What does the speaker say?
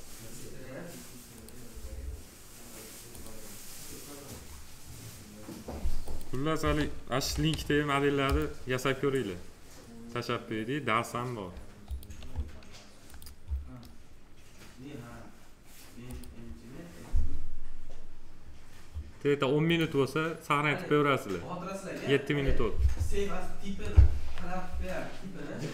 Xullas, ash linkdagi modellarni yasab ko'ringlar. Tashabbus eding, dars ham bor. Teta 10 minut bo'lsa, saqlanib qo'yaverasizlar. 7 minut bo'ldi.